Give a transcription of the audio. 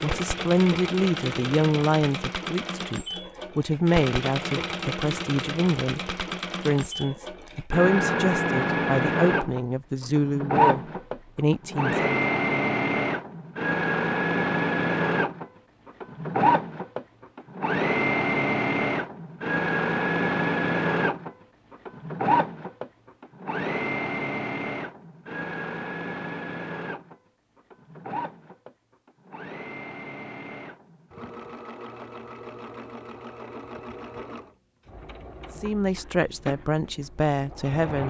What a splendid leader the young lions of Fleet Street would have made out of The Prestige of England, for instance, a poem suggested by the opening of the Zulu War in 1870. Seem they stretch their branches bare to heaven,